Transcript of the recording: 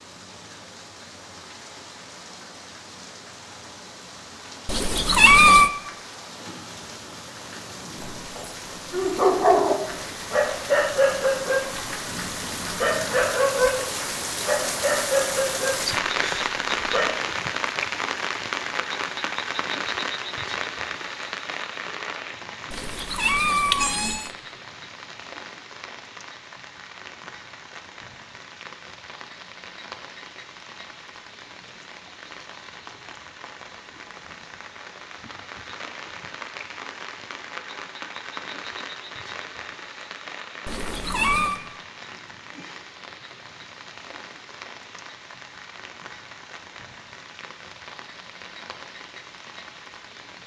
(no speech)